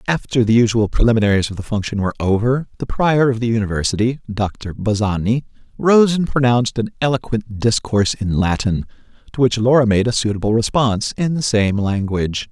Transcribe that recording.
After the usual preliminaries of the function were over, the prior of the university, Dr. Bazzani, rose and pronounced an eloquent discourse in Latin, to which Laura made a suitable response in the same language.